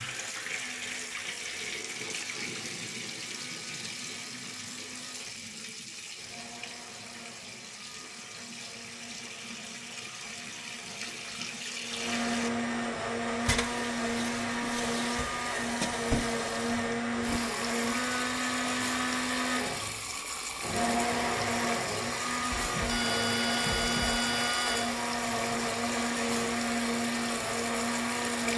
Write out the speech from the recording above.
(no speech)